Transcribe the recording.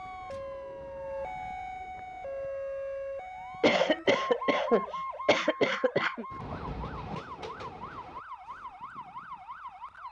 (no speech)